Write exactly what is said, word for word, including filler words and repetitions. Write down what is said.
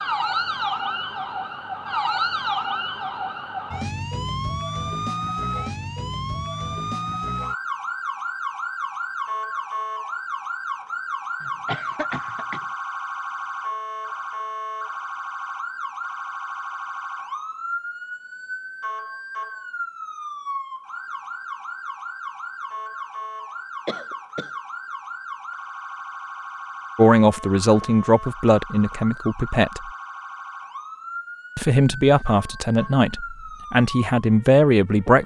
Pouring off the resulting drop of blood in a chemical pipette. For him to be up after ten at night, and he had invariably breakfast